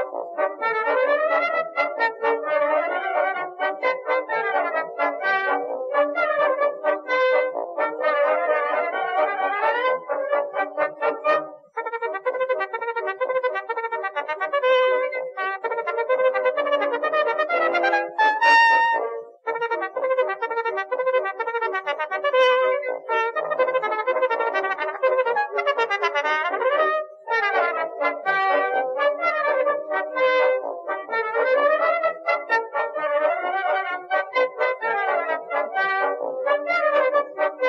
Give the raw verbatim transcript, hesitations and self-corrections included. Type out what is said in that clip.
(no speech)